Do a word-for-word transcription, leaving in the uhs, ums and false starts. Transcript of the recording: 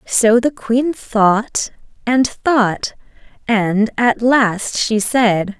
So the queen thought and thought, and at last she said,